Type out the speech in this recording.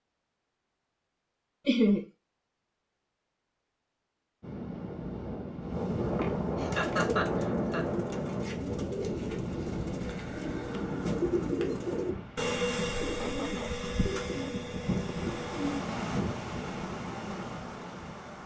Evet.